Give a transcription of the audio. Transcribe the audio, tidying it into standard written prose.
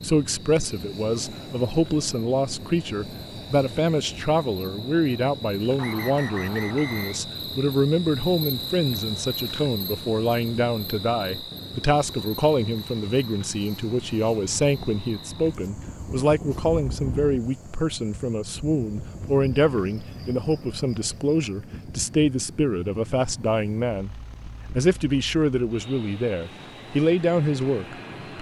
So expressive it was of a hopeless and lost creature that a famished traveler, wearied out by lonely wandering in a wilderness, would have remembered home and friends in such a tone before lying down to die. The task of recalling him from the vagrancy into which he always sank when he had spoken was like recalling some very weak person from a swoon, or endeavoring, in the hope of some disclosure, to stay the spirit of a fast-dying man. As if to be sure that it was really there, he laid down his work,